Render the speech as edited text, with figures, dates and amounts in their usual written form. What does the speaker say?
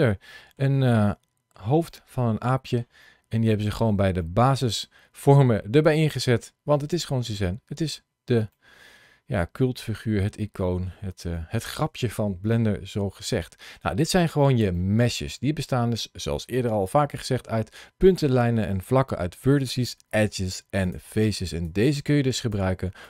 een hoofd van een aapje. En die hebben ze gewoon bij de basisvormen erbij ingezet. Want het is gewoon Suzanne. Het is de cultfiguur, het icoon, het grapje van Blender zo gezegd. Nou, dit zijn gewoon je meshes. Die bestaan dus, zoals eerder al vaker gezegd, uit punten, lijnen en vlakken, uit vertices, edges en faces. En deze kun je dus gebruiken